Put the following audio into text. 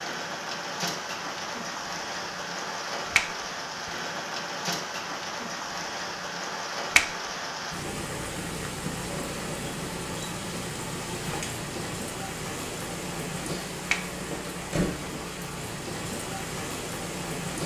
(no speech)